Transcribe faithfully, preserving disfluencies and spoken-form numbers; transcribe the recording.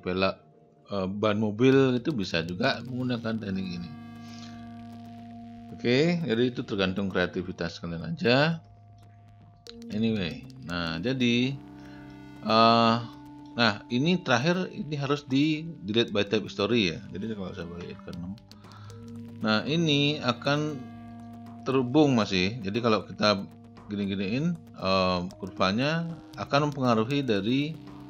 pelak uh, ban mobil itu bisa juga menggunakan teknik ini. Oke, jadi itu tergantung kreativitas kalian aja. Anyway, nah jadi uh, nah ini terakhir ini harus di delete by type history ya. Jadi kalau saya balik ke enam, nah ini akan terhubung masih. Jadi kalau kita gini-giniin uh, kurvanya akan mempengaruhi dari